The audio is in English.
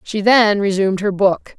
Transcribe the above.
She then resumed her book.